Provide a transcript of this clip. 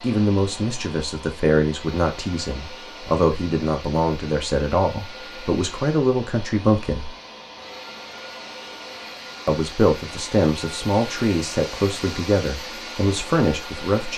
Even the most mischievous of the fairies would not tease him, although he did not belong to their set at all, but was quite a little country bumpkin. It was built of the stems of small trees set closely together, and was furnished with rough